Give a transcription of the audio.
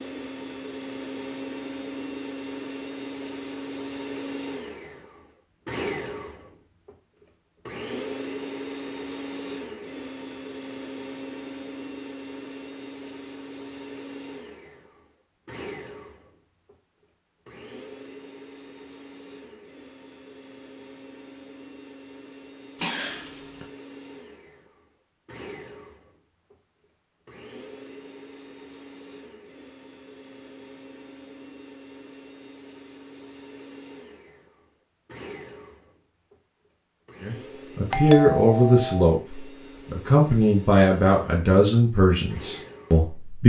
Appear over the slope, accompanied by about a dozen Persians.